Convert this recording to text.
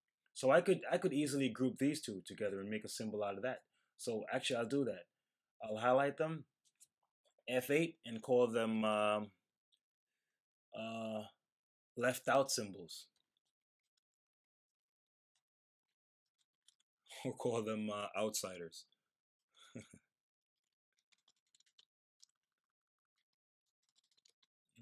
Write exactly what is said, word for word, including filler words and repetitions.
So I could I could easily group these two together and make a symbol out of that. So actually I'll do that. I'll highlight them, F eight, and call them um, uh, left out symbols. We'll call them uh, outsiders.